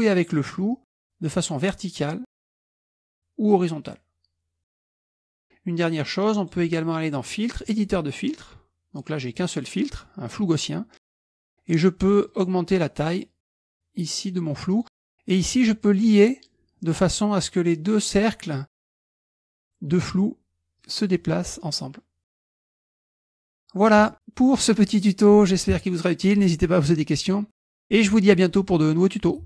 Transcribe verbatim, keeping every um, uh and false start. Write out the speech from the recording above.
avec le flou de façon verticale ou horizontale. Une dernière chose, on peut également aller dans Filtre, éditeur de filtres. Donc là j'ai qu'un seul filtre, un flou gaussien, et je peux augmenter la taille ici de mon flou, et ici je peux lier de façon à ce que les deux cercles de flou se déplacent ensemble. Voilà pour ce petit tuto, j'espère qu'il vous sera utile, n'hésitez pas à vous poser des questions, et je vous dis à bientôt pour de nouveaux tutos.